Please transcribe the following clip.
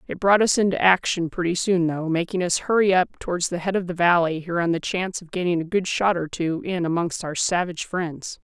It brought us into action pretty soon, though, making us hurry up towards the head of the valley here on the chance of getting a good shot or two in amongst our savage friends.